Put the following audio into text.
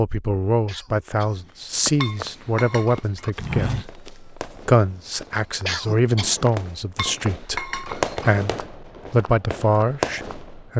People rose by thousands, seized whatever weapons they could get. Guns, axes, or even stones of the street. And, led by Defarge,